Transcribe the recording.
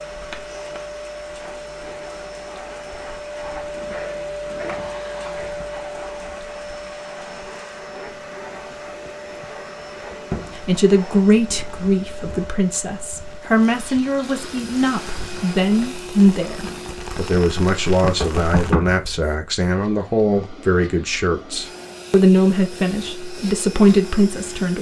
And to the great grief of the princess, her messenger was eaten up then and there. But there was much loss of valuable knapsacks and, on the whole, very good shirts. When the gnome had finished, the disappointed princess turned